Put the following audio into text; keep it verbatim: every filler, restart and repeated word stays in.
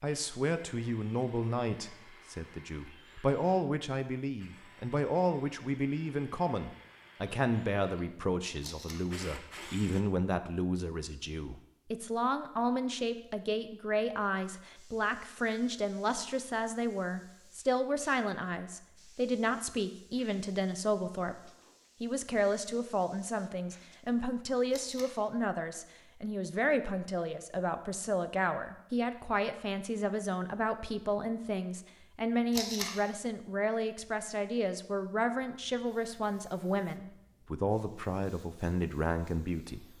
"I swear to you, noble knight," said the Jew, "by all which I believe, and by all which we believe in common, I can bear the reproaches of a loser, even when that loser is a Jew." Its long, almond-shaped, agate gray eyes, black-fringed and lustrous as they were, still were silent eyes. They did not speak, even to Dennis Oglethorpe. He was careless to a fault in some things, and punctilious to a fault in others, and he was very punctilious about Priscilla Gower. He had quiet fancies of his own about people and things, and many of these reticent, rarely expressed ideas were reverent, chivalrous ones of women. With all the pride of offended rank and beauty,